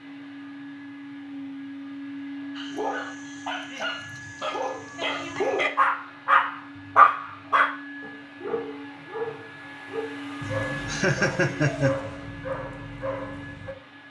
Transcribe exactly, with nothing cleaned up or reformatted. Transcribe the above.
(no speech)